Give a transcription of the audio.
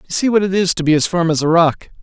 See what it is to be as firm as a rock.